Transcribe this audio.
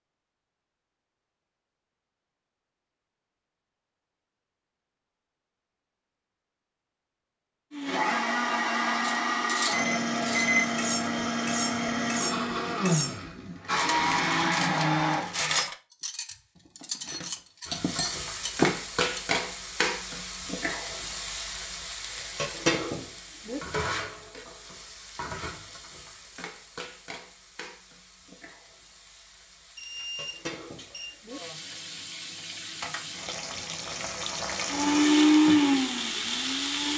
(no speech)